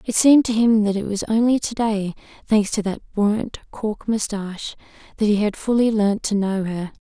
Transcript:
It seemed to him that it was only today, thanks to that buoyant cork moustache, that he had fully learnt to know her.